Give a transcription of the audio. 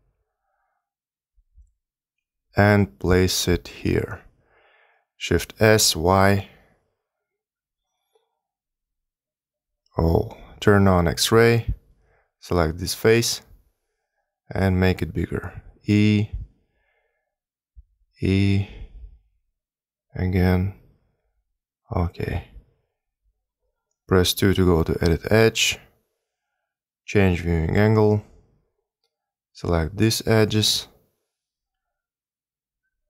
and place it here. Shift S, Y. Oh, turn on X-ray, select this face and make it bigger. E, again. Okay. Press 2 to go to edit edge. Change viewing angle. Select these edges.